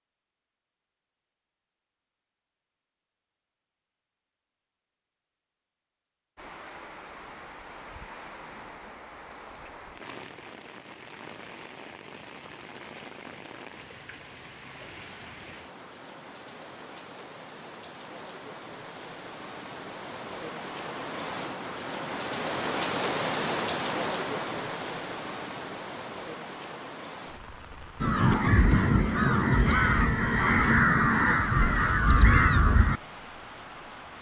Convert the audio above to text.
(no speech)